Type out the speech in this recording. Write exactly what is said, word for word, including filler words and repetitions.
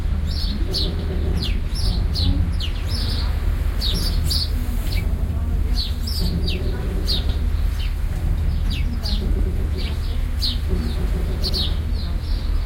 (no speech)